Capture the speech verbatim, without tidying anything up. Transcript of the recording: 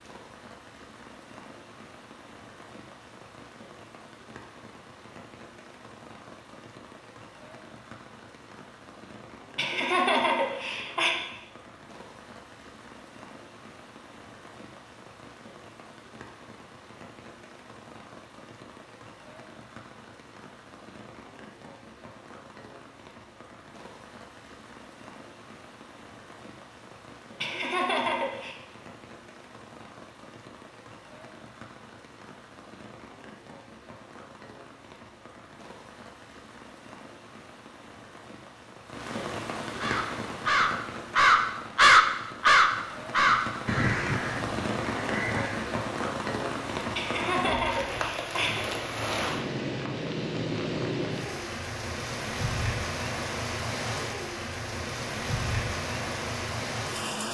(no speech)